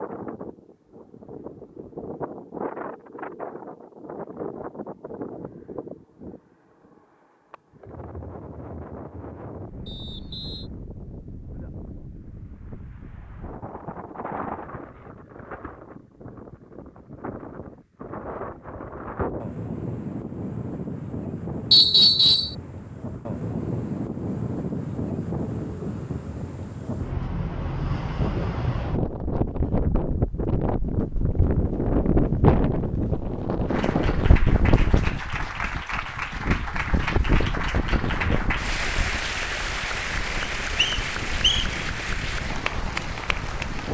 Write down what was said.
(no speech)